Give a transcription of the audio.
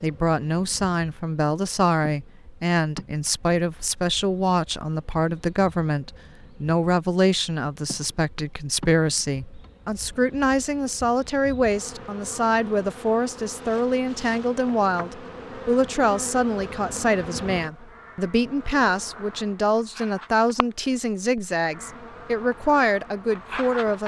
They brought no sign from Baldassare, and, in spite of special watch on the part of the government, no revelation of the suspected conspiracy. On scrutinizing the solitary waste on the side where the forest is thoroughly entangled and wild, Boulatruelle suddenly caught sight of his man. The beaten path, which indulged in 1,000 teasing zigzags, it required a good quarter of a